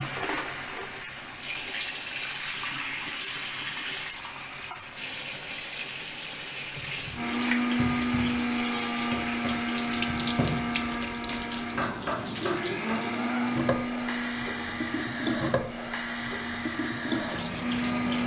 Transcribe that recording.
(no speech)